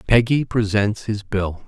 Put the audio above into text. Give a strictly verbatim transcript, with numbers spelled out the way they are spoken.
Peggy presents his bill.